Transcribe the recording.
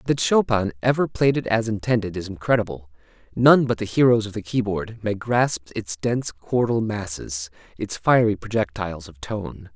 That Chopin ever played it as intended is incredible. None but the heroes of the keyboard may grasp its dense chordal masses, its fiery projectiles of tone.